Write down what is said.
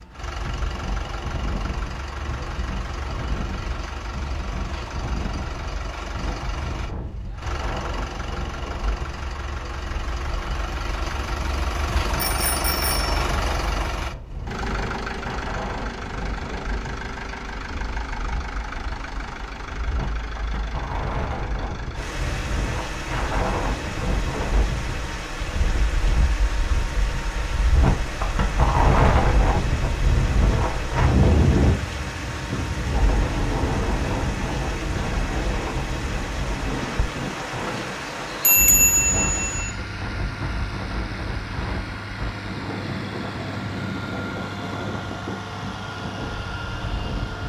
(no speech)